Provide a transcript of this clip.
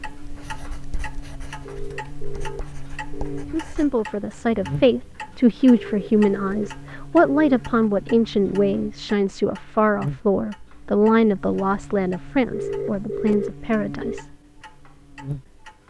Too simple for the sight of faith, too huge for human eyes. What light upon what ancient ways shines to a far-off floor, the line of the lost land of France, or the plains of paradise?